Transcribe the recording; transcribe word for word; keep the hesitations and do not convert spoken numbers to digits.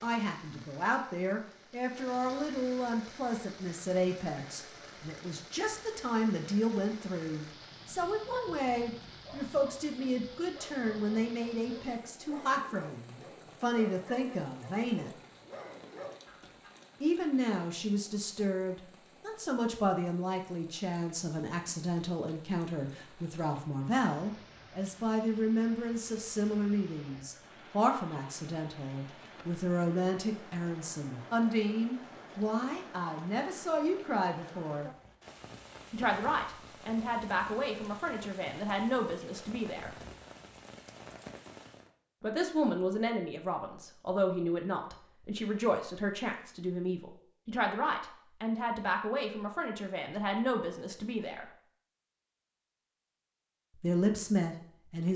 I happened to go out there after our little unpleasantness at Apex, and it was just the time the deal went through. So in one way, your folks did me a good turn when they made Apex too hot for me. Funny to think of, ain't it? Even now she was disturbed, not so much by the unlikely chance of an accidental encounter with Ralph Marvell, as by the remembrance of similar meetings, far from accidental, with the romantic Aronson. Undine, why, I never saw you cry before. He tried the ride, and had to back away from a furniture van that had no business to be there. But this woman was an enemy of Robin's, although he knew it not, and she rejoiced at her chance to do him evil. He tried the ride, and had to back away from a furniture van that had no business to be there. Their lips met, and his